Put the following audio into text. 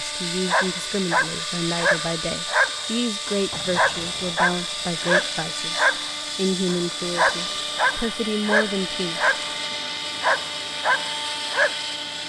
to use indiscriminately by night or by day. These great virtues were balanced by great vices, inhuman cruelty, perfidy more than peace,